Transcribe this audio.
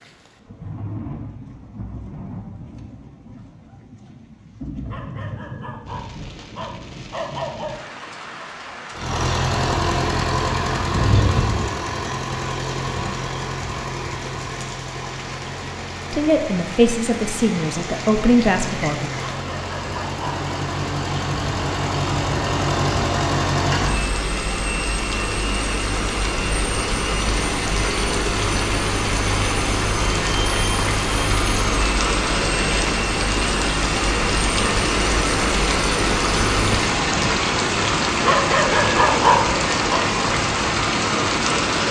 It in the faces of the seniors at the opening basketball game.